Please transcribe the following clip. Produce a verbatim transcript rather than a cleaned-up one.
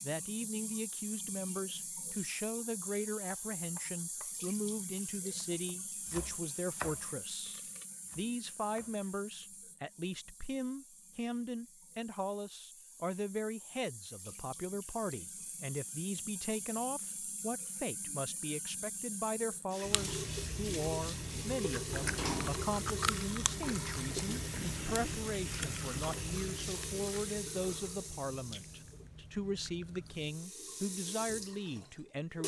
That evening the accused members, to show the greater apprehension, removed into the city, which was their fortress. These five members, at least Pym, Camden, and Hollis, are the very heads of the popular party, and if these be taken off, what fate must be expected by their followers, who are, many of them, accomplices in the same treason, whose preparations were not near so forward as those of the Parliament, to receive the king, who desired leave to enter